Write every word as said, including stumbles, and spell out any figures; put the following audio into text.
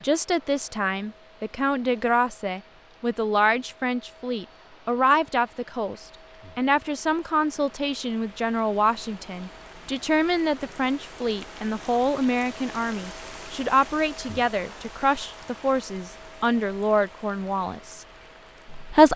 Just at this time the Count de Grasse, with a large French fleet, arrived off the coast, and after some consultation with General Washington, determined that the French fleet and the whole American army should operate together to crush the forces under Lord Cornwallis. Has